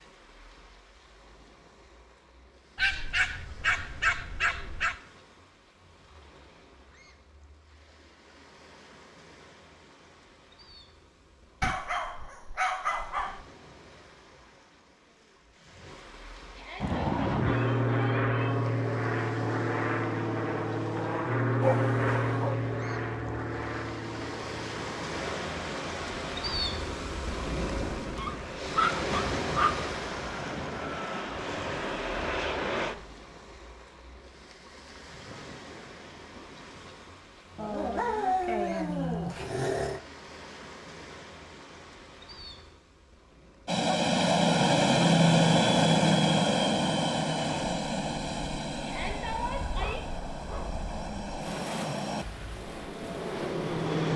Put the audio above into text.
(no speech)